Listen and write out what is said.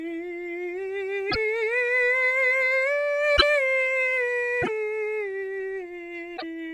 (no speech)